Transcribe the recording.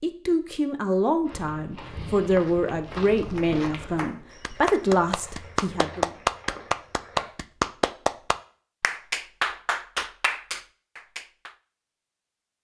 It took him a long time, for there were a great many of them, but at last he had them.